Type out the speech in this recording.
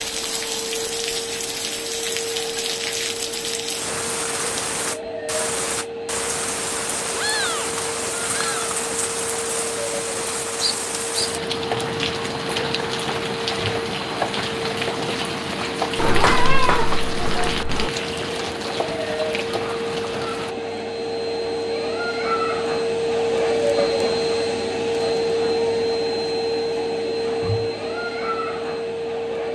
(no speech)